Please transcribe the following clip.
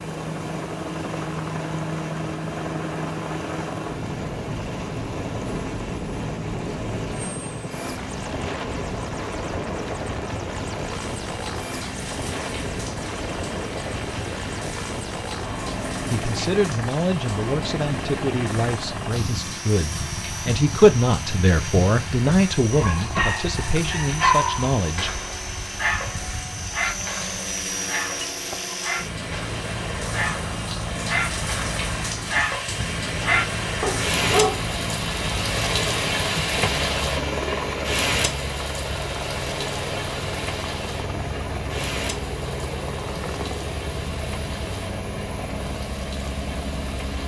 He considered the knowledge of the works of antiquity life's greatest good, and he could not, therefore, deny to woman participation in such knowledge.